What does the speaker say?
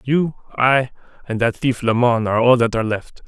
You, I, and that thief Lamon are all that are left.